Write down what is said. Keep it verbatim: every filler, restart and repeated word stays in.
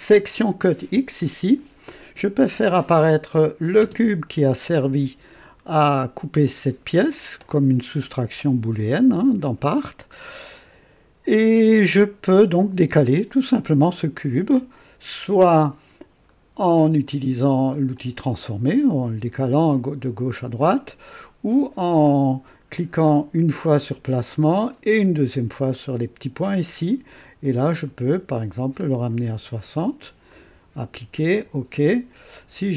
section cut X ici, je peux faire apparaître le cube qui a servi à couper cette pièce, comme une soustraction booléenne hein, dans part. Et je peux donc décaler tout simplement ce cube, soit en utilisant l'outil transformer, en le décalant de gauche à droite, ou en cliquant une fois sur placement et une deuxième fois sur les petits points ici. Et là, je peux, par exemple, le ramener à soixante, appliquer, OK. Si